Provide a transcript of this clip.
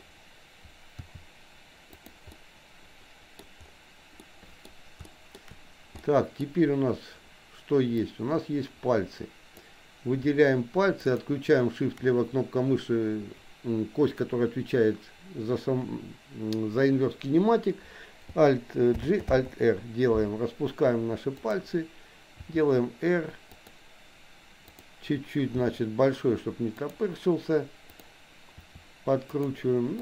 Так, теперь у нас что есть? У нас есть пальцы. Выделяем пальцы, отключаем Shift, левая кнопка мыши, кость, которая отвечает за инверс кинематик. Alt-G, Alt-R делаем, распускаем наши пальцы, делаем R, чуть-чуть, значит, большой, чтобы не топыршился, подкручиваем.